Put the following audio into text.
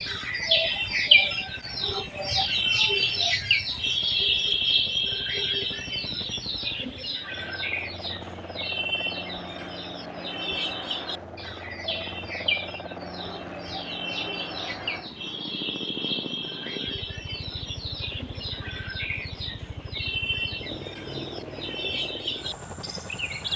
(no speech)